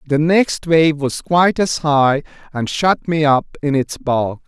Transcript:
The next wave was quite as high and shut me up in its bulk.